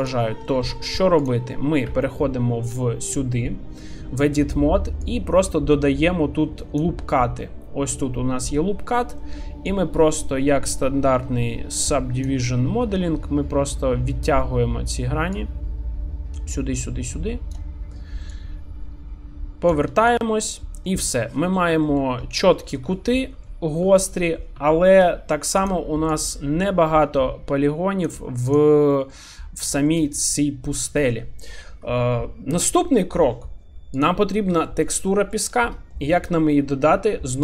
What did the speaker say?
вважаю. Тож, що робити? Ми переходимо сюди, в Edit Mode, і просто додаємо тут лупкати. Ось тут у нас є лупкат, і ми просто, як стандартний Subdivision Modeling, ми просто відтягуємо ці грані сюди, сюди, сюди. Повертаємось, і все. Ми маємо чіткі кути, гострі, але так само у нас небагато полігонів в самій цій пустелі. Наступний крок. Нам потрібна текстура піска. Як нам її додати?